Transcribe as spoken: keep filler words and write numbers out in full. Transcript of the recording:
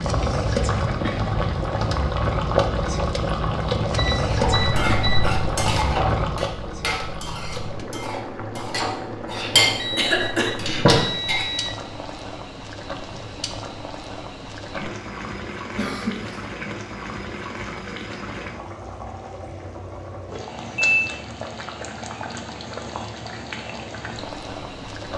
(no speech)